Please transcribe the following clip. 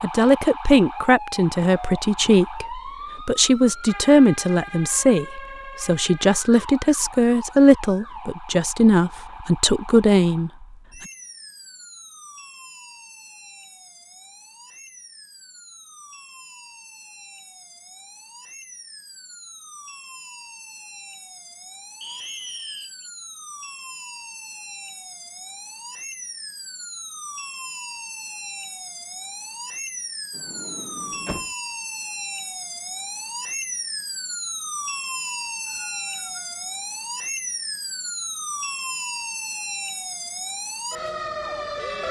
A delicate pink crept into her pretty cheek, but she was determined to let them see, so she just lifted her skirt a little, but just enough, and took good aim.